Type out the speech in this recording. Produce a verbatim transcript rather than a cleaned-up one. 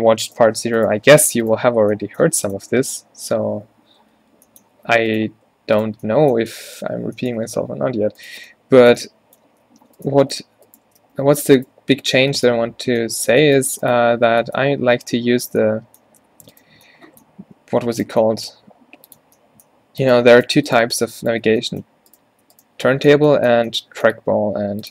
watched part zero, I guess you will have already heard some of this, so I don't know if I'm repeating myself or not yet. But what what's the big change that I want to say is uh, that I like to use the, what was it called? You know, there are two types of navigation, turntable and trackball, and